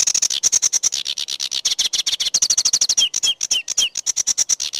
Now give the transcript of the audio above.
(no speech)